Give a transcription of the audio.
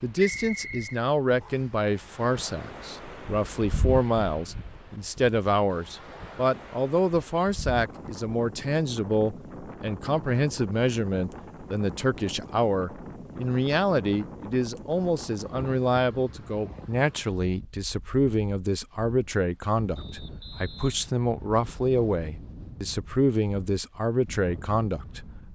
The distance is now reckoned by farsakhs, roughly 4 miles, instead of hours. But although the farsakh is a more tangible and comprehensive measurement than the Turkish hour, in reality it is almost as unreliable to go. Naturally disapproving of this arbitrary conduct, I pushed them roughly away.